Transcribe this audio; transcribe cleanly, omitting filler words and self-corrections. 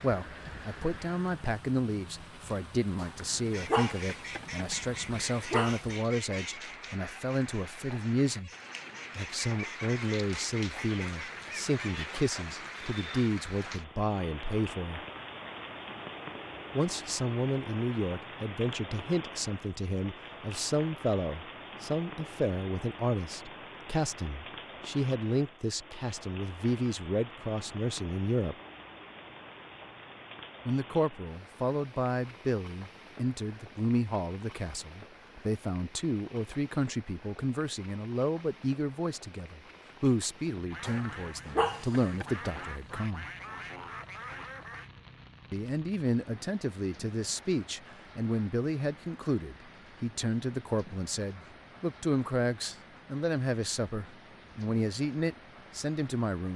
Well, I put down my pack in the leaves, for I didn't like to see or think of it, and I stretched myself down at the water's edge, and I fell into a fit of musing. Like some ordinary silly female, sinking to kisses, to the deeds one could buy and pay for. Once some woman in New York had ventured to hint something to him of some fellow, some affair with an artist, Caston. She had linked this Caston with Vivi's Red Cross nursing in Europe. When the corporal, followed by Billy, entered the gloomy hall of the castle, they found 2 or 3 country people conversing in a low but eager voice together, who speedily turned towards them to learn if the doctor had come. And even attentively to this speech, and when Billy had concluded, he turned to the corporal and said, "Look to him, Craggs, and let him have his supper, and when he has eaten it, send him to my room."